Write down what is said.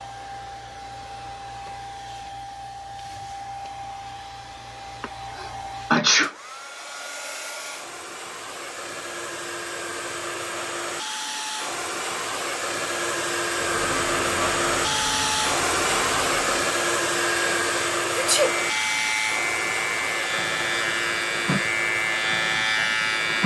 Achoo. Achoo.